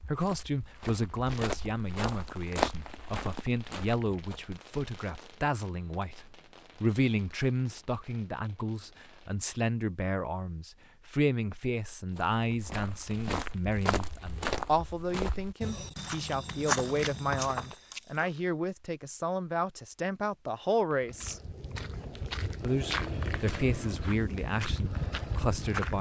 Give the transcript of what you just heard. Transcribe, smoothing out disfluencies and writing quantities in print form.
Her costume was a glamorous Yama creation of a faint yellow which would photograph dazzling white, revealing trim stockinged ankles and slender bare arms, framing face and eyes dancing with merriment and awful though you think him, he shall feel the weight of my arm, and I herewith take a solemn vow to stamp out the whole race. Others, their faces weirdly ashen, clustered about